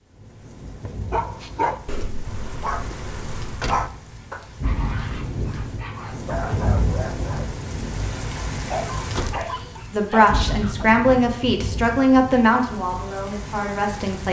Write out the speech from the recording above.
The brush and scrambling of feet struggling up the mountain wall below his hard resting place.